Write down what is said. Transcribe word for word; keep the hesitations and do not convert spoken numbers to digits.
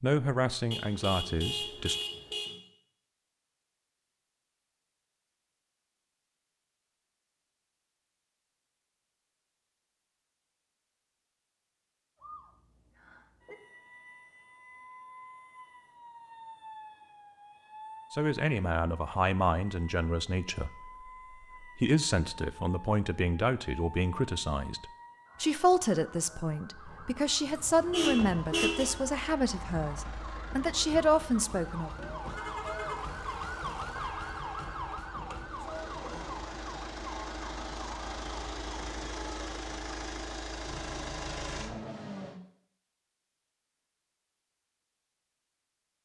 No harassing anxieties, dist So is any man of a high mind and generous nature. He is sensitive on the point of being doubted or being criticised. She faltered at this point, because she had suddenly remembered that this was a habit of hers, and that she had often spoken of it.